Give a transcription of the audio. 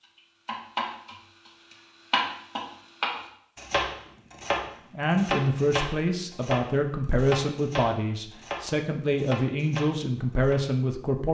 And in the first place, about their comparison with bodies. Secondly, of the angels in comparison with corporeal